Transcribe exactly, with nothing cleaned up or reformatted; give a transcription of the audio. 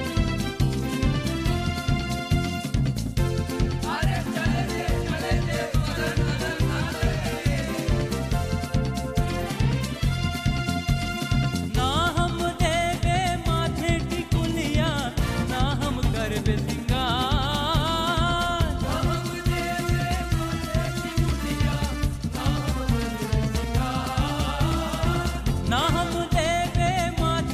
(no speech)